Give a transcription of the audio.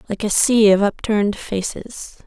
like a sea of upturned faces.